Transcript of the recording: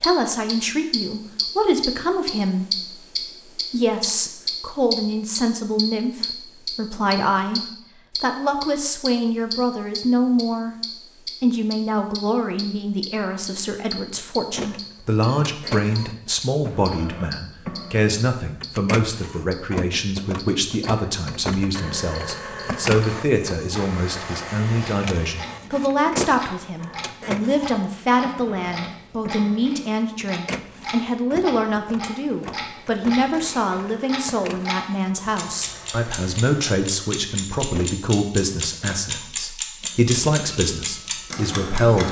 Tell us, I entreat you, what is become of him." "Yes, cold and insensible nymph," replied I, "that luckless swain your brother is no more, and you may now glory in being the heiress of Sir Edward's fortune." The large-brained, small-bodied man cares nothing for most of the recreations with which the other types amuse themselves, so the theatre is almost his only diversion. Till the lad stopped with him, and lived on the fat of the land, both in meat and drink, and had little or nothing to do, but he never saw a living soul in that man's house. Type has no traits which can properly be called business assets. He dislikes business, is repelled